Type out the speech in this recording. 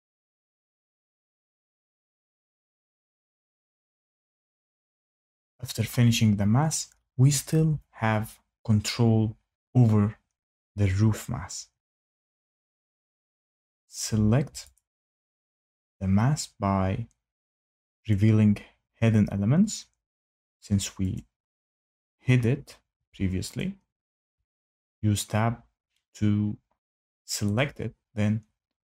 After finishing the mass, we still have control over the roof mass. Select the mass by revealing hidden elements, since we hid it previously. Use tab to select it, then